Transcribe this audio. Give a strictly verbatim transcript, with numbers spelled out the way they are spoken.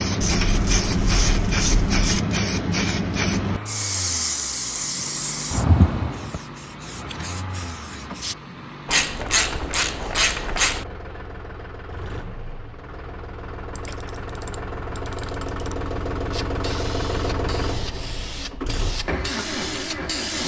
(no speech)